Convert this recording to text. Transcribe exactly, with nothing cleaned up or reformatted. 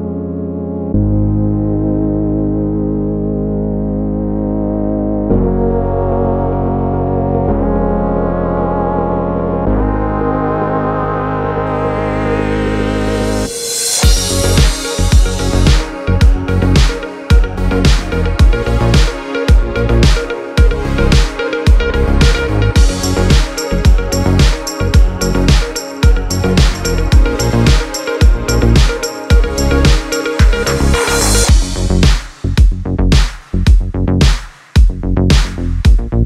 (no speech)